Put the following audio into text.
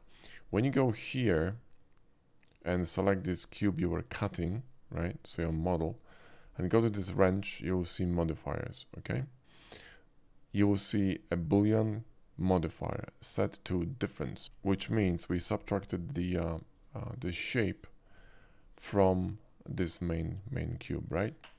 When you go here and select this cube you were cutting, right? So your model, and go to this wrench, you will see modifiers, okay? You will see a Boolean modifier set to difference, which means we subtracted the shape from this main cube, right?